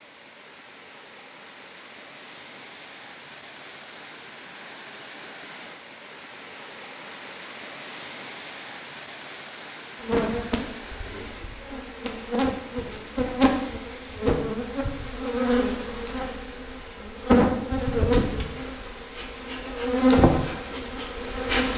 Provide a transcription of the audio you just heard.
(no speech)